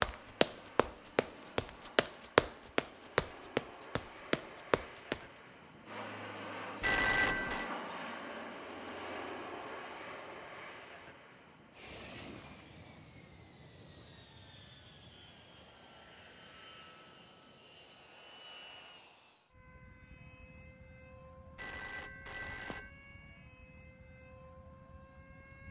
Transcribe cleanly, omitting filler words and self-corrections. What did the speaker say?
(no speech)